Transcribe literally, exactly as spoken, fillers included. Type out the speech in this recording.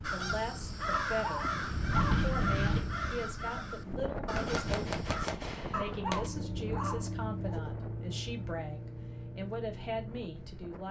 The less, the better. Poor man, he has got but little by his openness, making Missus Jewkes his confidante, as she bragged, and would have had me to do likewise.